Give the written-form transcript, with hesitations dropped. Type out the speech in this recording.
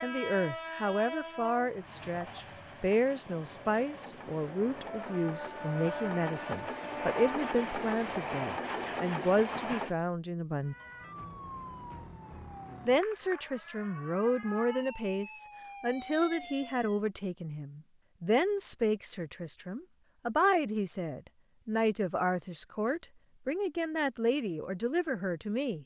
And the earth, however far it stretch, bears no spice or root of use in making medicine, but it had been planted there, and was to be found in abundance. Then Sir Tristram rode more than apace, until that he had overtaken him. Then spake Sir Tristram, "Abide," he said, "knight of Arthur's court, bring again that lady, or deliver her to me."